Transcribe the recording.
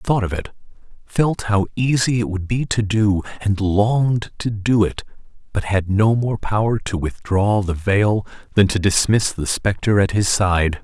thought of it, felt how easy it would be to do, and longed to do it, but had no more power to withdraw the veil than to dismiss the spectre at his side.